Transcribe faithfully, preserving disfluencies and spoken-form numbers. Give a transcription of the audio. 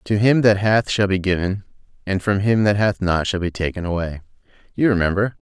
To him that hath shall be given, and from him that hath not shall be taken away. You remember,